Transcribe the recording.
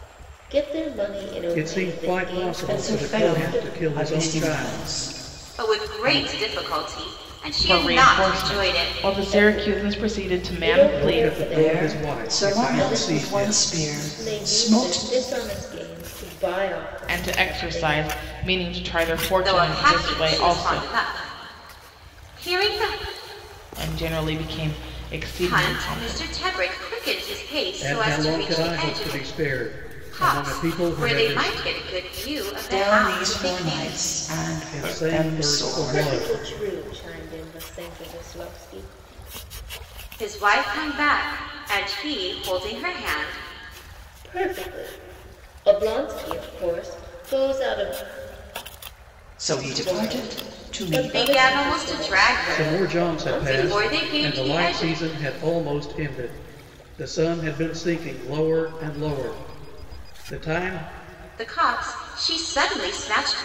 Get their money in a It seemed quite possible that a killer had to kill his own child. But with great difficulty, and she had not enjoyed it. While the Syracusans proceeded to man the fleet, there, Sir Marhalis with one spear smote dishonest gains to buy off and to exercise, meaning to try their fortune this way also. Hearing them, and generally became exceedingly confident. Mr. Tebrick quickened his pace so as to reach the edge of the house, where they might get a good view of the house. These 4 knights and them sword. Perfectly true, chimed in Masenko Veslovsky. His wife hung back, and he holding her hand. Perfectly. Oblonsky, of course, goes out of... So he departed to meet... They began almost to drag her. Some more joms had passed, and the light season had almost ended. The sun had been sinking lower and lower. The cops, she suddenly snatched